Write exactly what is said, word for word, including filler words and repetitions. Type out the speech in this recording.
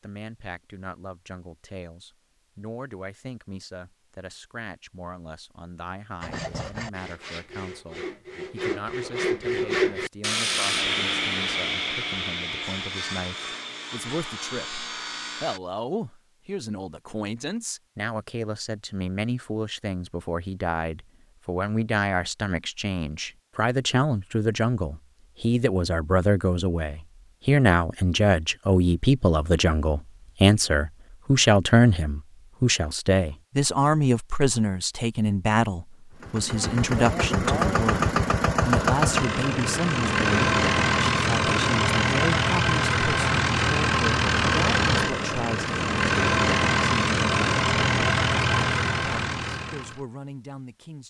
the Man Pack do not love jungle tales, nor do I think, Misa, that a scratch more or less on thy hide is any matter for a council. He could not resist the temptation of stealing across against Misa and pricking him with the point of his knife. It's worth the trip. Hello, here's an old acquaintance. Now Akela said to me many foolish things before he died, for when we die our stomachs change. Try the challenge through the jungle. He that was our brother goes away. Hear now and judge, O ye people of the jungle. Answer, who shall turn him? Who shall stay? This army of prisoners taken in battle was his introduction to the world. When at last her baby son was born, she thought that she was the very happiest person in the whole world. That is what tribes do. Prisoners were running down the king's